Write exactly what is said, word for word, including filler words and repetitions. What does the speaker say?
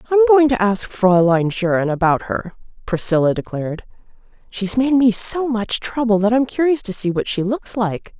I'm going to ask Fräulein Schuren about her, Priscilla declared. She's made me so much trouble that I'm curious to see what she looks like.